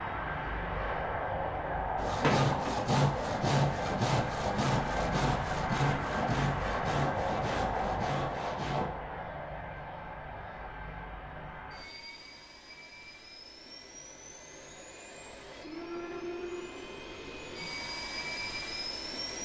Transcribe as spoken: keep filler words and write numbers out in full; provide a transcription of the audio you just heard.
(no speech)